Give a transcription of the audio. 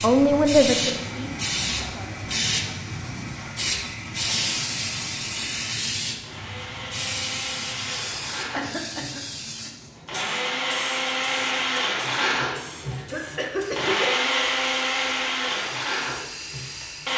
Only when there's a...